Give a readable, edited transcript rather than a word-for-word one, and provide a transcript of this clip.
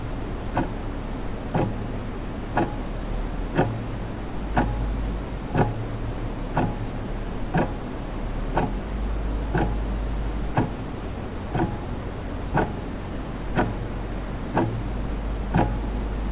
(no speech)